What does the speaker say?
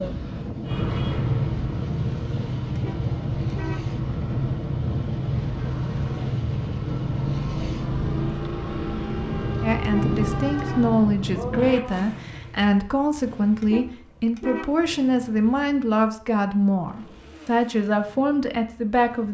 Yeah, and distinct knowledge is greater, and consequently, in proportion as the mind loves God more. Touches are formed at the back of